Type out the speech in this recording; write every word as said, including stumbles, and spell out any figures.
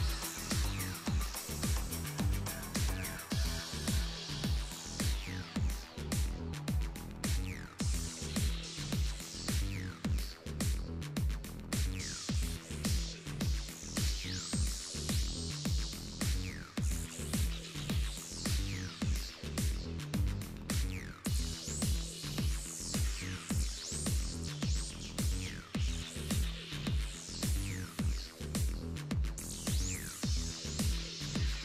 (no speech)